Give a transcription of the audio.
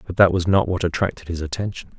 But that was not what attracted his attention.